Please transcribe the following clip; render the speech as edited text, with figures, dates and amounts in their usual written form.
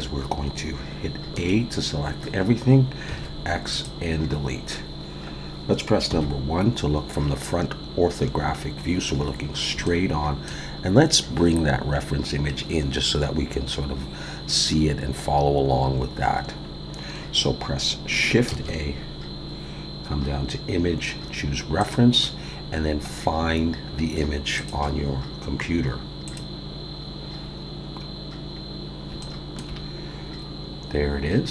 We're going to hit A to select everything, X and delete. Let's press number 1 to look from the front orthographic view, so we're looking straight on, and let's bring that reference image in just so that we can sort of see it and follow along with that. So press Shift A, come down to Image, choose Reference, and then find the image on your computer. There it is.